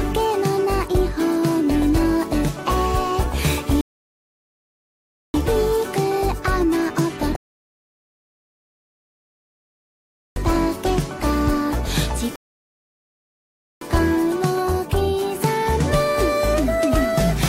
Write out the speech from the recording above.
(no speech)